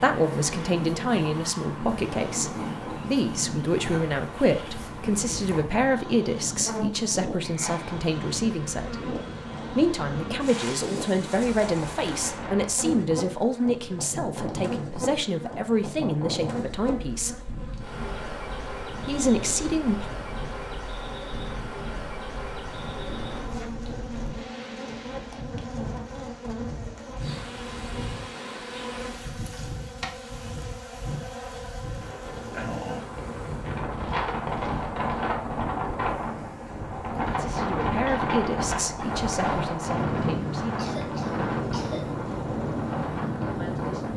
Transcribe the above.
That one was contained entirely in a small pocket case. These, with which we were now equipped, consisted of a pair of ear discs, each a separate and self-contained receiving set. Meantime, the cabbages all turned very red in the face, and it seemed as if Old Nick himself had taken possession of everything in the shape of a timepiece. He is an exceeding... ear discs, each a separate and self-contained receiver.